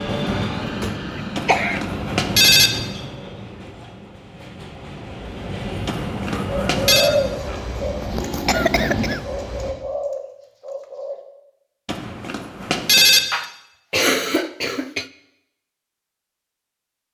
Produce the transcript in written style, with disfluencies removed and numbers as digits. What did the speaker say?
(no speech)